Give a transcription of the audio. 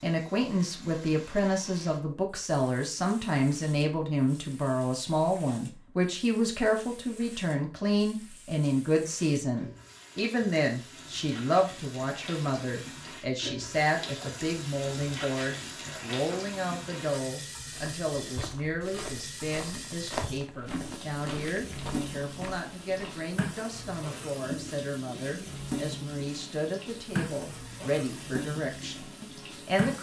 An acquaintance with the apprentices of the booksellers sometimes enabled him to borrow a small one, which he was careful to return clean and in good season. Even then, she loved to watch her mother as she sat at the big molding board, rolling out the dough until it was nearly as thin as paper. "Now, dear, be careful not to get a grain of dust on the floor," said her mother, as Marie stood at the table, ready for direction. And the